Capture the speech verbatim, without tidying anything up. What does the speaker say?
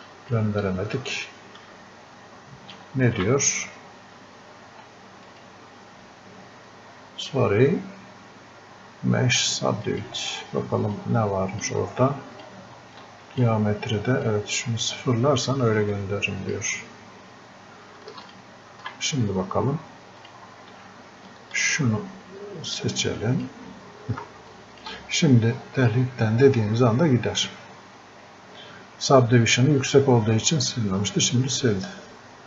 Gönderemedik. Ne diyor? Sorry. Mesh subject. Bakalım ne varmış orada. Geometride. Evet, şunu sıfırlarsan öyle gönderirim diyor. Şimdi bakalım. Şunu seçelim. Şimdi delete'den dediğimiz anda gider. Subdivision'ı yüksek olduğu için silmemişti. Şimdi sildi.